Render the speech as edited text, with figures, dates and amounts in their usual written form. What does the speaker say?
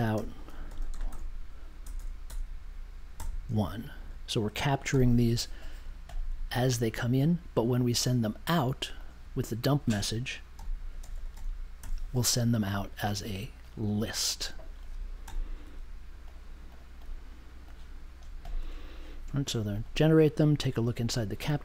out 1. So we're capturing these as they come in, but when we send them out with the dump message, we'll send them out as a list. And so then generate them, take a look inside the capture